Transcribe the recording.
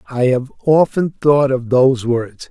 I have often thought of those words.